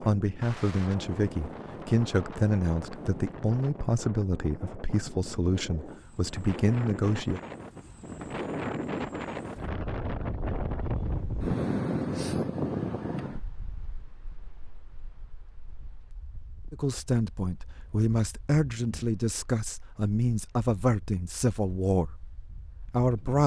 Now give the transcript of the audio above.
On behalf of the Mensheviki, Ginchuk then announced that the only possibility of a peaceful solution was to begin negotiating. Standpoint, we must urgently discuss a means of averting civil war. Our